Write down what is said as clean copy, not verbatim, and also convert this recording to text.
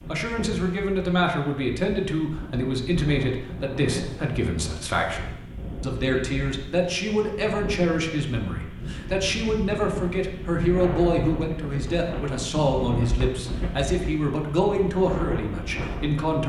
Assurances were given that the matter would be attended to, and it was intimated that this had given satisfaction of their tears, that she would ever cherish his memory, that she would never forget her hero boy who went to his death with a song on his lips, as if he were but going to a hurling match in contrast